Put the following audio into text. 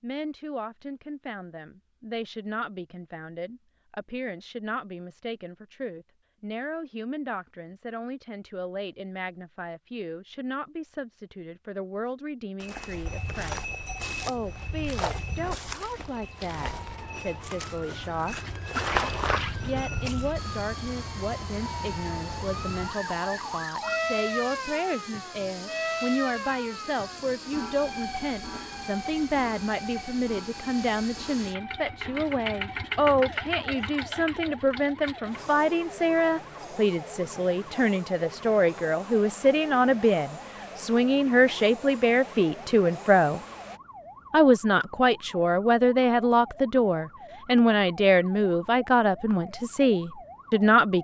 Men too often confound them. They should not be confounded. Appearance should not be mistaken for truth. Narrow human doctrines that only tend to elate and magnify a few should not be substituted for the world-redeeming creed of Christ. "Oh, Felix, don't talk like that," said Cicely, shocked. Yet in what darkness, what dense ignorance was the mental battle fought. "Say your prayers, Miss Eyre, when you are by yourself, for if you don't repent, something bad might be permitted to come down the chimney and fetch you away." "Oh, can't you do something to prevent them from fighting, Sarah?" pleaded Cicely, turning to the Story Girl, who was sitting on a bin, swinging her shapely bare feet to and fro. "I was not quite sure whether they had locked the door, and when I dared move, I got up and went to see." "Should not be